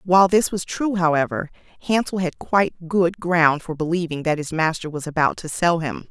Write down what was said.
While this was true, however, Hansel had quite good ground for believing that his master was about to sell him.